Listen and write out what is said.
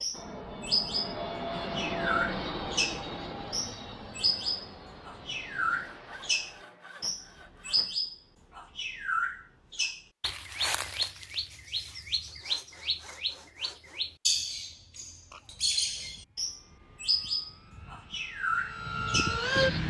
(no speech)